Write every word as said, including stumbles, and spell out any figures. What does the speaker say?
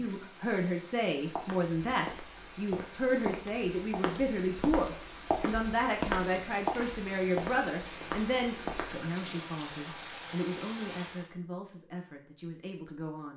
You heard her say, more than that, you heard her say that we were bitterly poor. And on that account I tried first to marry your brother, and then... But now she faltered, and it was only at her convulsive effort that she was able to go on.